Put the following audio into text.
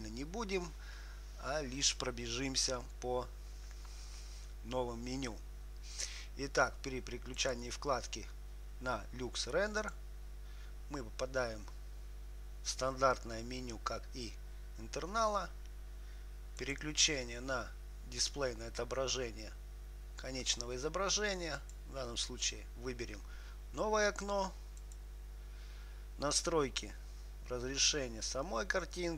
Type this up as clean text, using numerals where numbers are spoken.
не будем, а лишь пробежимся по новым меню. Итак, при переключании вкладки на Lux Render мы попадаем в стандартное меню, как и интернала. Переключение на дисплейное отображение конечного изображения. В данном случае выберем новое окно. Настройки разрешения самой картинки.